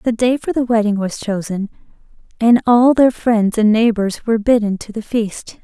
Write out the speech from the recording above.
The day for the wedding was chosen, and all their friends and neighbors were bidden to the feast.